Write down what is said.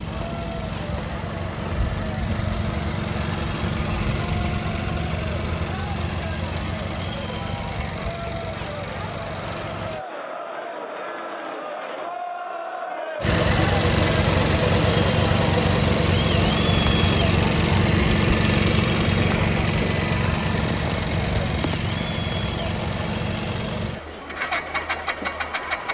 (no speech)